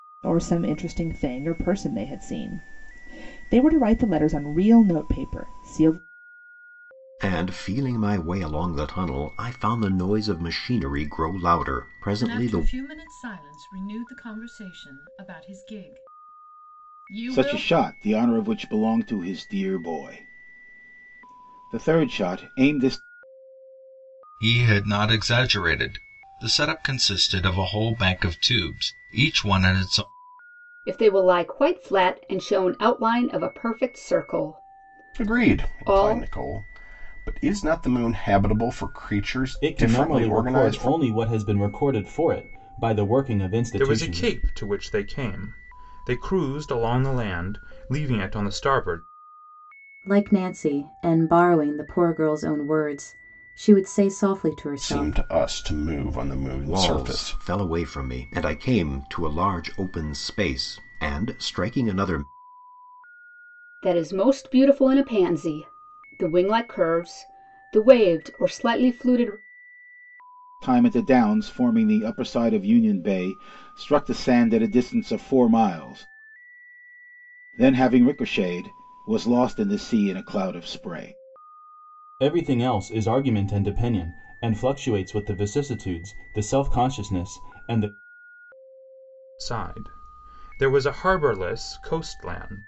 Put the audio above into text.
or some interesting thing or person they had seen. They were to write the letters on real notepaper, sealed. And feeling my way along the tunnel, I found the noise of machinery grow louder. Presently, after a few minutes' silence, renewed the conversation about his gig. Such a shot, the honor of which belonged to his dear boy. The third shot, aimed this. He had not exaggerated. The setup consisted of a whole bank of tubes, each one in its own. If they will lie quite flat and show an outline of a perfect circle. Agreed, replied Nicole. But is not the moon habitable for creatures differently organized? It can normally record only what has been recorded for it by the working of institutions. There was a cape to which they came. They cruised along the land, leaving it on the starboard. Like Nancy, and borrowing the poor girl's own words, she would say softly to herself, "Seemed to us to move on the moon's surface." Fell away from me, and I came to a large open space, and striking another that is most beautiful in a pansy, the wing-like curves, the waved or slightly fluted time at the downs forming the upper side of Union Bay, struck the sand at a distance of 4 miles. Then, having ricocheted, was lost in the sea in a cloud of spray. Everything else is argument and opinion, and fluctuates with the vicissitudes, the self-consciousness, and the side. There was a harborless coastland.